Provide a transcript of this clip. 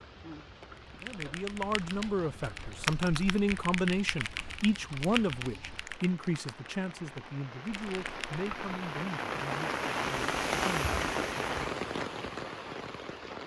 There may be a large number of factors, sometimes even in combination, each one of which increases the chances that the individual may come in danger.